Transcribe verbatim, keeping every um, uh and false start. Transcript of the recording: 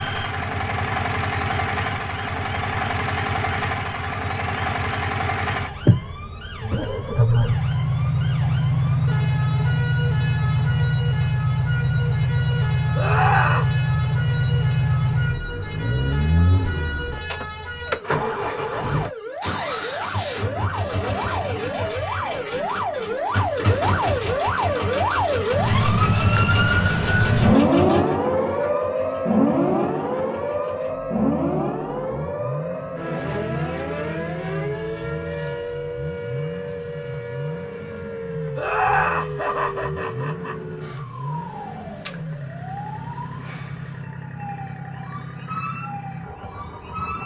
Kita mulai.